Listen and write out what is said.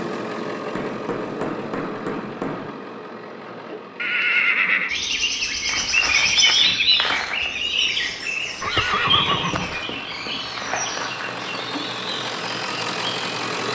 (no speech)